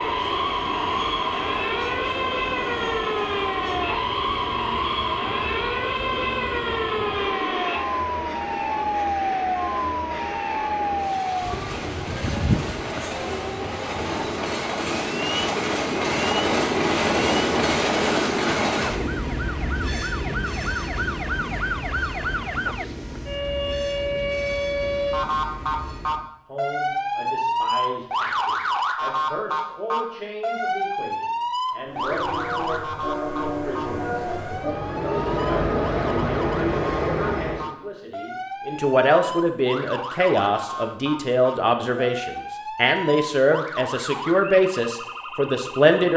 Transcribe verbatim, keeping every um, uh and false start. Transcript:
Home, a despised captive, has burst all the chains of the equation and broken forth horrible prisons. However, they introduced order and simplicity into what else would have been a chaos of detailed observations, and they serve as a secure basis for the splendid